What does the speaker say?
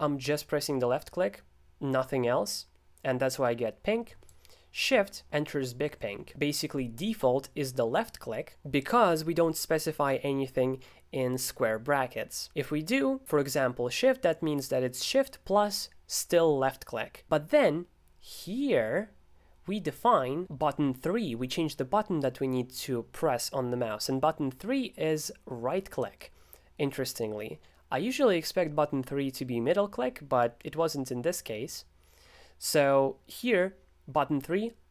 I'm just pressing the left click, nothing else, and that's why I get pink. Shift enters big pink. Basically, default is the left click because we don't specify anything in square brackets. If we do, for example, shift, that means that it's shift plus still left click. But then here we define button 3. We change the button that we need to press on the mouse, and button 3 is right click. Interestingly, I usually expect button 3 to be middle click, but it wasn't in this case. So here, button 3,